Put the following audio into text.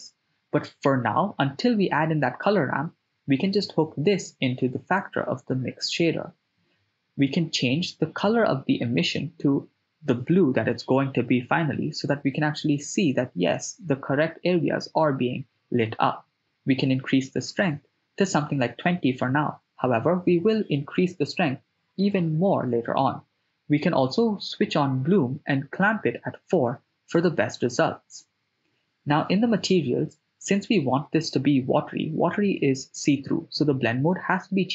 But for now, until we add in that color ramp, we can just hook this into the factor of the mix shader. We can change the color of the emission to the blue that it's going to be finally, so that we can actually see that yes, the correct areas are being lit up. We can increase the strength to something like 20 for now. However, we will increase the strength even more later on. We can also switch on bloom and clamp it at 4 for the best results. Now in the materials, since we want this to be watery is see-through, so the blend mode has to be